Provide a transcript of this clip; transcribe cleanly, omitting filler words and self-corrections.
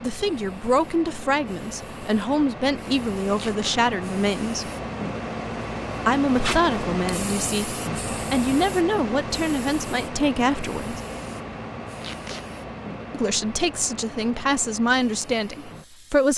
The figure broke into fragments, and Holmes bent eagerly over the shattered remains. I'm a methodical man, you see, and you never know what turn events might take afterwards. English should take such a thing passes my understanding, for it was